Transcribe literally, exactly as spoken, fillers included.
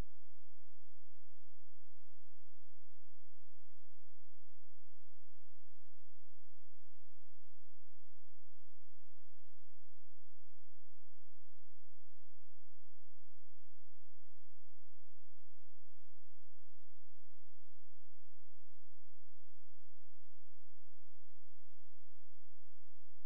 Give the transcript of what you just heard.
(no speech)